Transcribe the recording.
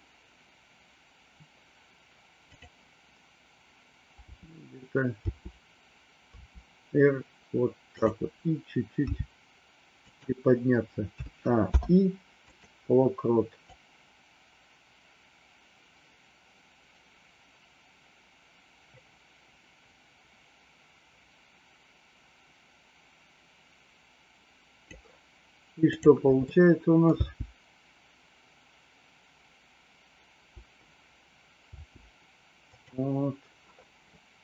где-то R вот так вот, и чуть-чуть приподняться. И локрот. И что получается у нас? Вот.